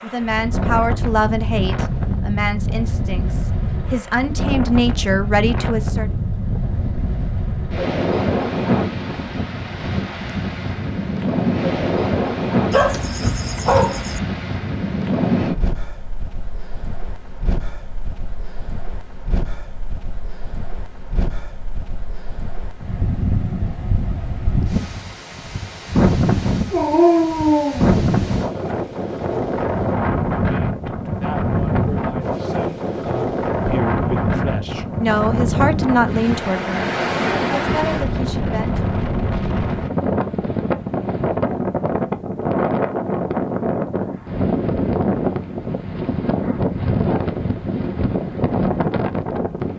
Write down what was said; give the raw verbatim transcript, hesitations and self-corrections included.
With a man's power to love and hate, a man's instincts, his untamed nature ready to assert. No, his heart did not lean toward her. It was better that he should bend toward her.